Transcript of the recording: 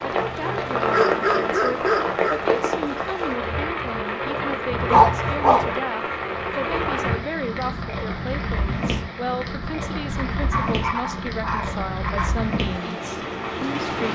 But they'd soon come with handling, even if they didn't scare you to death, for babies are very rough with their playthings. Well, propensities and principles must be reconciled by some means.